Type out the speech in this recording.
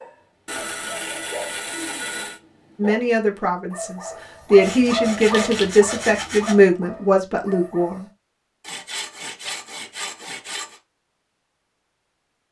Many other provinces, the adhesion given to the disaffected movement was but lukewarm.